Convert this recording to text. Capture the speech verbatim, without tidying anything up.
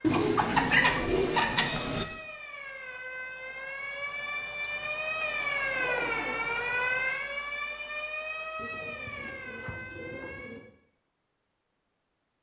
(no speech)